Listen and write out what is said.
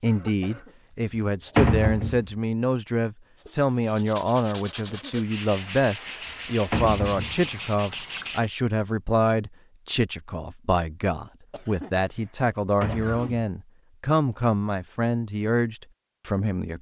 Indeed, if you had stood there and said to me, Nozdrev, tell me on your honor which of the two you love best, your father or Chichikov, I should have replied, Chichikov, by God. With that he tackled our hero again. Come, my friend, he urged. From him the